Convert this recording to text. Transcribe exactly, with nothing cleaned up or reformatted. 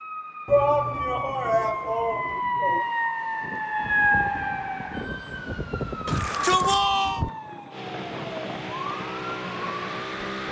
Come on!